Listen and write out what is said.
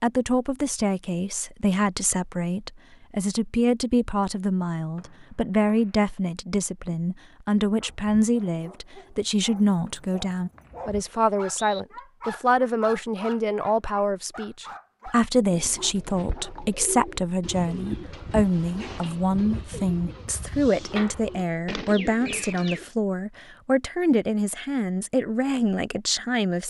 At the top of the staircase, they had to separate, as it appeared to be part of the mild, but very definite discipline under which Pansy lived that she should not go down. But his father was silent. The flood of emotion hemmed in all power of speech. After this, she thought, except of her journey, only of one thing. Threw it into the air, or bounced it on the floor, or turned it in his hands, it rang like a chime of